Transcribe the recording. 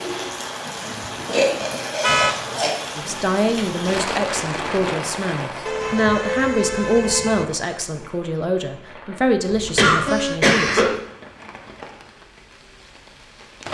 It's dying with the most excellent cordial smell. Now, the Hanburys can all smell this excellent cordial odour, and very delicious and refreshing indeed.